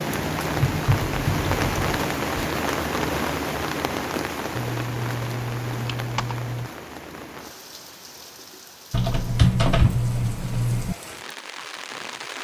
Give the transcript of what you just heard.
(no speech)